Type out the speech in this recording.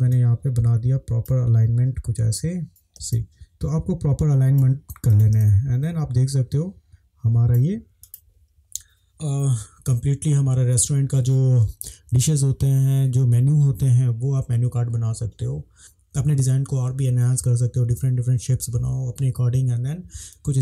मैंने यहाँ पे बना दिया प्रॉपर अलाइनमेंट कुछ ऐसे सी। तो आपको प्रॉपर अलाइनमेंट कर लेने हैं एंड देन आप देख सकते हो हमारा ये कंप्लीटली हमारा रेस्टोरेंट का जो डिशेस होते हैं, जो मेन्यू होते हैं, वो आप मेन्यू कार्ड बना सकते हो। अपने डिज़ाइन को और भी एनहांस कर सकते हो, डिफरेंट शेप्स बनाओ अपने अकॉर्डिंग एंड देन कुछ